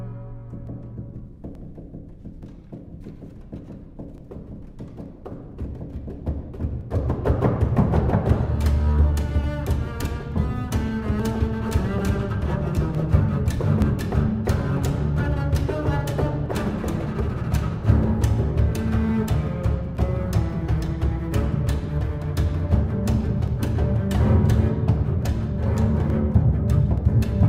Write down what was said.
(no speech)